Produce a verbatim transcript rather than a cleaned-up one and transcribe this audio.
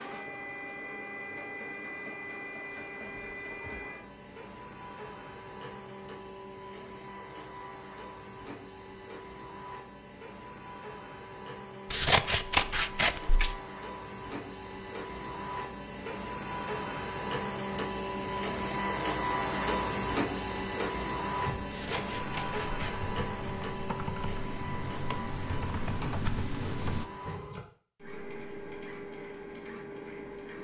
(no speech)